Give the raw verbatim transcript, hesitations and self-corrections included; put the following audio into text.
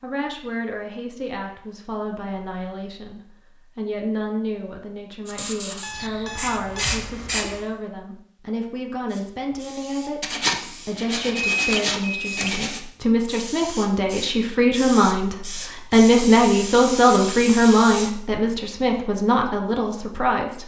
A rash word or a hasty act was followed by annihilation, and yet none knew what the nature might be of this terrible power which was suspended over them. "And if we've gone and spent any of it?" A gesture of despair to Mister Simkins. To Mister Smith one day she freed her mind, and Miss Maggie so seldom freed her mind that Mister Smith was not a little surprised.